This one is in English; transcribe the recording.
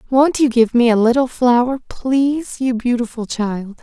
Won't you give me a little flower, please, you beautiful child?